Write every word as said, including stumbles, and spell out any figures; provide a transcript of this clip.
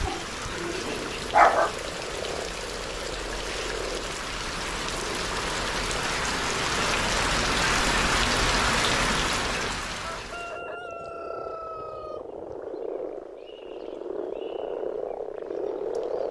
(no speech)